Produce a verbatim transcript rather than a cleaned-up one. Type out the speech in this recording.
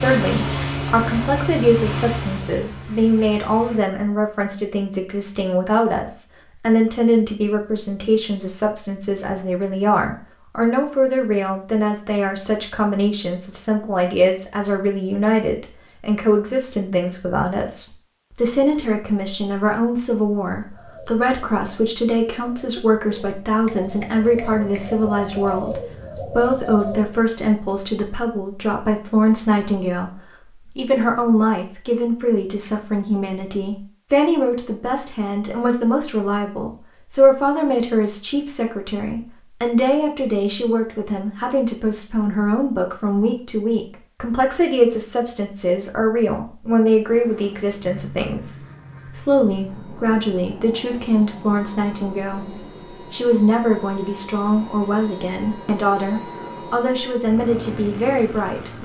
Thirdly, our complex ideas of substances, being made all of them in reference to things existing without us, and intended to be representations of substances as they really are, are no further real than as they are such combinations of simple ideas as are really united, and coexist in things without us. The Sanitary Commission of our own Civil War, the Red Cross which today counts its workers by thousands in every part of the civilized world, both owed their first impulse to the pebble dropped by Florence Nightingale, even her own life given freely to suffering humanity. Fanny wrote the best hand and was the most reliable, so her father made her his chief secretary, and day after day she worked with him, having to postpone her own book from week to week. Complex ideas of substances are real when they agree with the existence of things. Slowly, gradually, the truth came to Florence Nightingale. She was never going to be strong or well again. My daughter, although she was admitted to be very bright,